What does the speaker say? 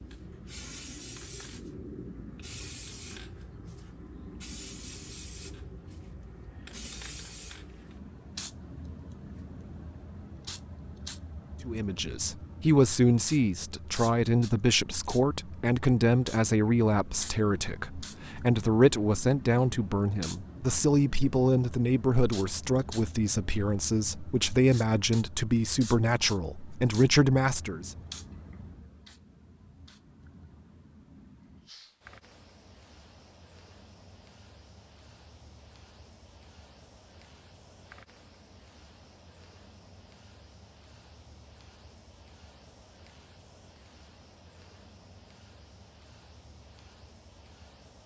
Images. He was soon seized, tried in the bishop's court, and condemned as a relapsed heretic, and the writ was sent down to burn him. The silly people in the neighborhood were struck with these appearances, which they imagined to be supernatural, and Richard Masters,